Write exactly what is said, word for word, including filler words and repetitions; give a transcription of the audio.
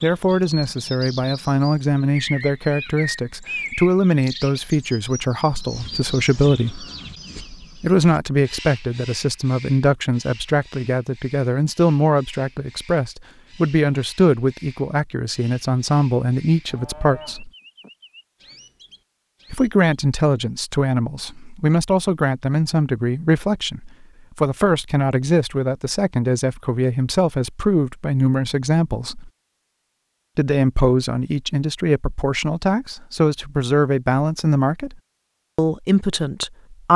Therefore, it is necessary by a final examination of their characteristics to eliminate those features which are hostile to sociability. It was not to be expected that a system of inductions abstractly gathered together and still more abstractly expressed would be understood with equal accuracy in its ensemble and in each of its parts. If we grant intelligence to animals, we must also grant them in some degree reflection, for the first cannot exist without the second, as F. Cuvier himself has proved by numerous examples. Did they impose on each industry a proportional tax, so as to preserve a balance in the market? Impotent